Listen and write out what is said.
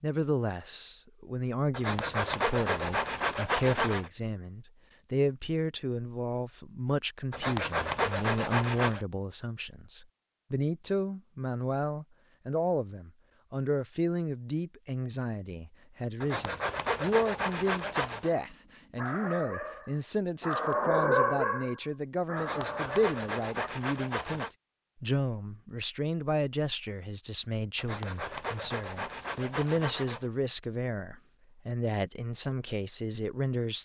Nevertheless, when the arguments in support of it are carefully examined, they appear to involve much confusion and many unwarrantable assumptions. Benito, Manuel, and all of them, under a feeling of deep anxiety, had risen. "You are condemned to death, and you know, in sentences for crimes of that nature, the government is forbidden the right of commuting the penalty." Joam restrained by a gesture his dismayed children and servants. It diminishes the risk of error, and that, in some cases, it renders